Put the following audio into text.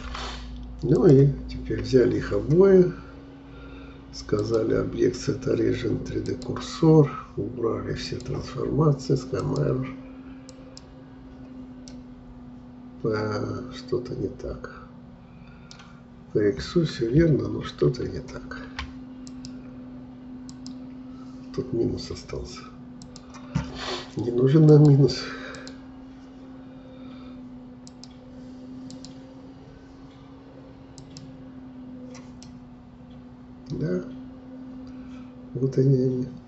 Ну и теперь взяли их обоих, сказали объект set origin 3D курсор, убрали все трансформации, scan error. Что-то не так. По X все верно, но что-то не так. Тут минус остался. Не нужен нам минус. Да. Вот они.